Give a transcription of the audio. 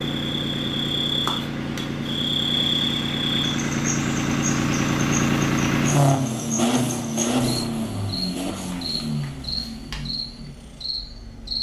(no speech)